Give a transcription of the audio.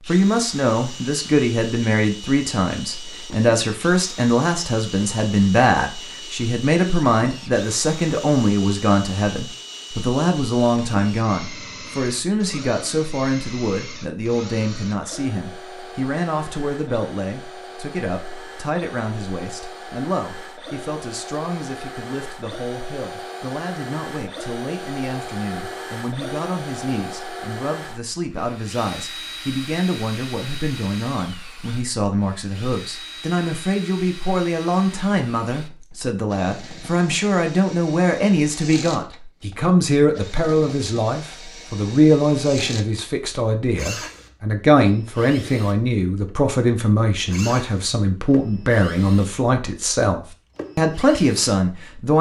For you must know, this goody had been married 3 times, and as her first and last husbands had been bad, she had made up her mind that the second only was gone to heaven. But the lad was a long time gone, for as soon as he got so far into the wood that the old dame could not see him, he ran off to where the belt lay, took it up, tied it round his waist, and lo, he felt as strong as if he could lift the whole hill. The lad did not wake till late in the afternoon, and when he got on his knees and rubbed the sleep out of his eyes, he began to wonder what had been going on when he saw the marks of the hooves. "Then I'm afraid you'll be poorly a long time, mother," said the lad, "for I'm sure I don't know where any is to be got." He comes here at the peril of his life, for the realisation of his fixed idea, and again, for anything I knew, the proffered information might have some important bearing on the flight itself. I had plenty of sun, though